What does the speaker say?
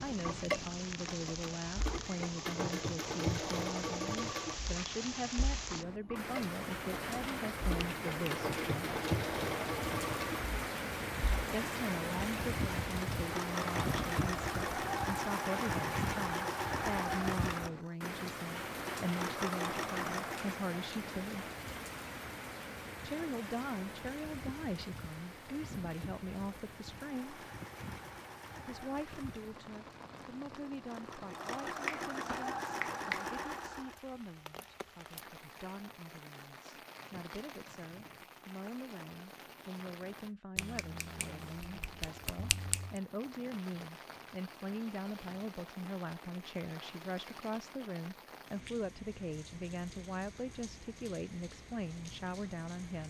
I know, said Polly with a little laugh, pointing with a handful of tea and cream on the line, but I shouldn't have met the other big bundle if it hadn't have been for this. Just then a long foot back on the table and on the children's step, and stopped everybody surprised. Bad, moving old Rain, she said, and then she ran to Polly as hard as she could. Cherry'll die, she cried. Do somebody help me off with the string. His wife and daughter had not only done quite right in this instance, but I didn't see for a moment how they could have done otherwise. Not a bit of it, sir, moaned the Rain, when you're raking fine weather, Besswell, and oh dear me, and flinging down a pile of books in her lap on a chair, she rushed across the room and flew up to the cage and began to wildly gesticulate and explain and shower down on him